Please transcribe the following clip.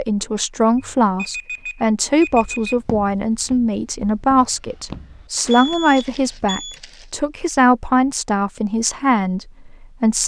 into a strong flask, and 2 bottles of wine and some meat in a basket, slung them over his back, took his alpine staff in his hand, and